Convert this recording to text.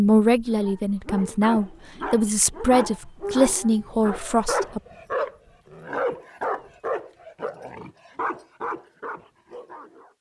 more regularly than it comes now. There was a spread of glistening hoar frost up.